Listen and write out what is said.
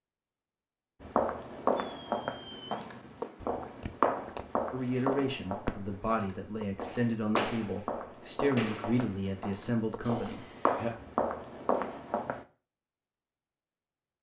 A reiteration of the body that lay extended on the table, staring greedily at the assembled company.